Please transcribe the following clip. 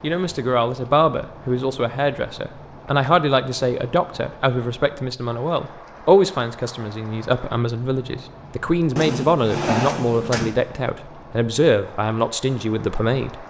You know, Mr. Garral is a barber, who is also a hairdresser, and I hardly like to say a doctor, out of respect to Mr. Manuel. Always finds customers in these upper Amazon villages. The Queen's maids of honour are not more cleverly decked out. And observe, I am not stingy with the pomade.